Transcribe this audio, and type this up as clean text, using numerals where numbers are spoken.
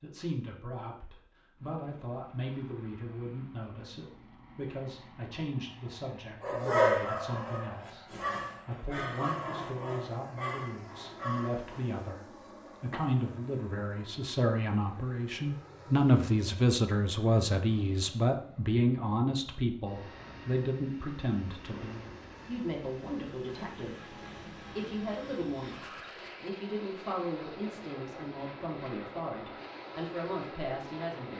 It seemed abrupt, but I thought maybe the reader wouldn't notice it, because I changed the subject right away to something else. I pulled one of the stories out by the roots and left the other. A kind of literary Caesarean operation. None of these visitors was at ease, but, being honest people, they didn't pretend to be. You'd make a wonderful detective if you had a little more. If you didn't follow your instincts and that bump on your forehead. And for a month past, he hasn't been.